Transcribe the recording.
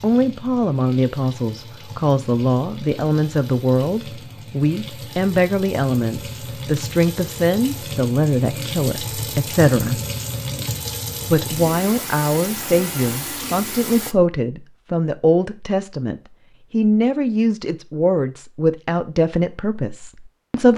Only Paul among the apostles calls the law the elements of the world, weak and beggarly elements, the strength of sin, the letter that killeth, etc. But while our Savior constantly quoted from the Old Testament, he never used its words without definite purpose. So